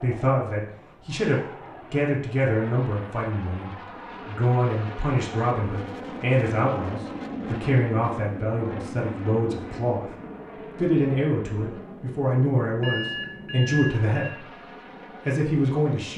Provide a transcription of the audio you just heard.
They thought that he should have gathered together a number of fighting men, gone and punished Robin Hood and his outlaws for carrying off that valuable set of loads of cloth, fitted an arrow to it before I knew where I was, and drew it to the head, as if he was going to shoot.